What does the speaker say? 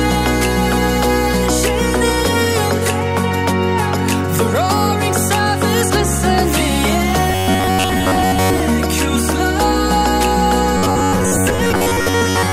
(no speech)